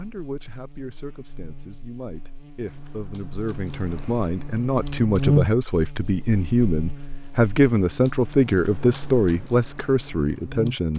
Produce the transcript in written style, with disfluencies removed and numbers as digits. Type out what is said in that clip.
under which happier circumstances you might, if of an observing turn of mind, and not too much of a housewife to be inhuman, have given the central figure of this story less cursory attention.